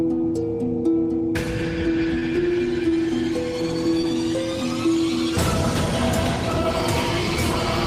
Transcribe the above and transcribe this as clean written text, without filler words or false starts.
(no speech)